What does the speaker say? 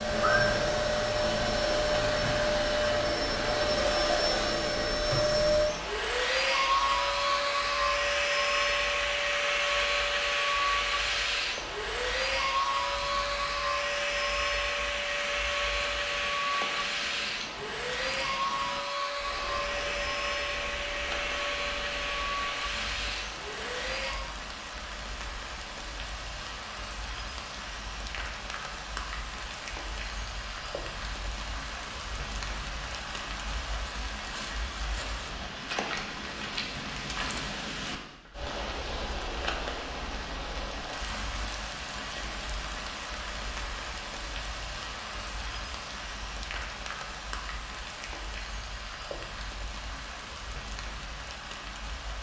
(no speech)